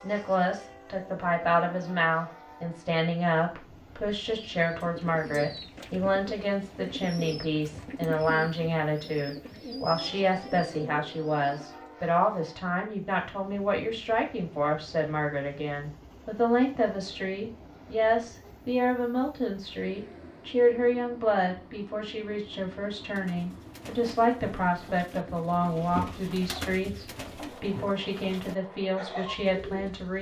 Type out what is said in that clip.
Nicholas took the pipe out of his mouth and, standing up, pushed his chair towards Margaret. He leant against the chimney-piece in a lounging attitude, while she asked Bessie how she was. "But all this time you've not told me what you're striking for," said Margaret again. "For the length of a street, yes, the air of a Milton Street, cheered her young blood before she reached her first turning. I disliked the prospect of the long walk through these streets before she came to the fields which she had planned to reach.